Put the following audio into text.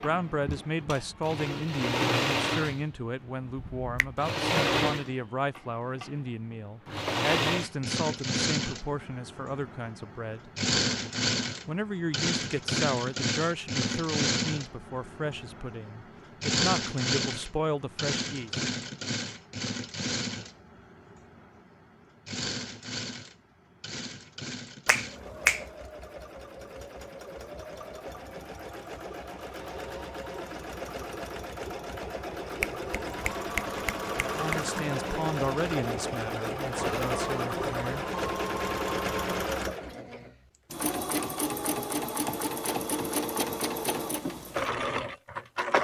Brown bread is made by scalding Indian meal and stirring into it, when lukewarm, about the same quantity of rye flour as Indian meal. Add yeast and salt in the same proportion as for other kinds of bread. Whenever your yeast gets sour, the jar should be thoroughly cleaned before fresh is put in. If not cleaned, it will spoil the fresh yeast. Stands pawned already in this matter, answered Monsieur Lafreniere.